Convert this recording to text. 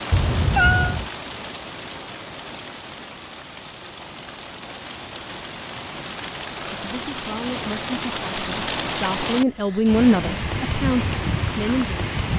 Busy throng of merchants and craftsmen, jostling and elbowing one another, a townsfolk, men and boys,